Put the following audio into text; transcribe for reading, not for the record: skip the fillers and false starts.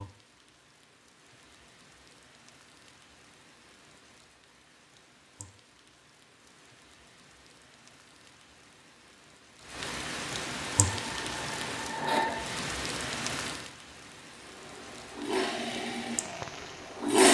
(no speech)